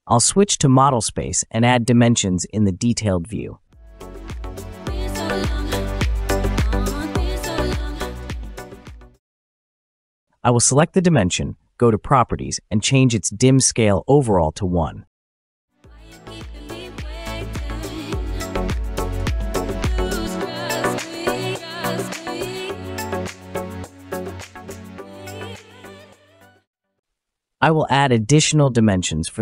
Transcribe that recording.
I'll switch to model space and add dimensions in the detailed view. I will select the dimension, go to Properties, and change its dim scale overall to 1. I will add additional dimensions for